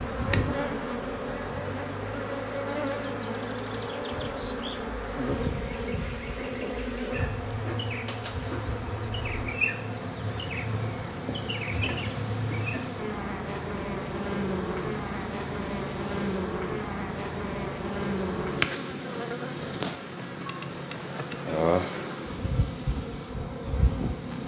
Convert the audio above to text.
Ja.